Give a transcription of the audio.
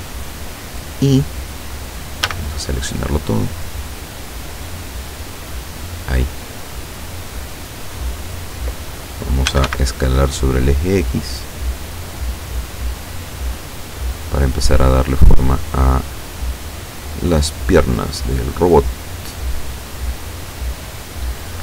y seleccionarlo todo. Ahí. Vamos a escalar sobre el eje X para empezar a darle forma a las piernas del robot.